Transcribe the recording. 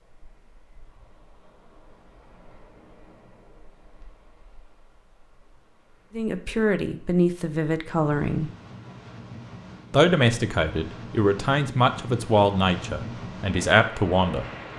A purity beneath the vivid colouring. Though domesticated, it retains much of its wild nature and is apt to wander.